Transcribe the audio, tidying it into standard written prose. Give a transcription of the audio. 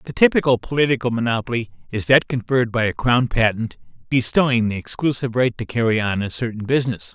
The typical political monopoly is that conferred by a crown patent bestowing the exclusive right to carry on a certain business.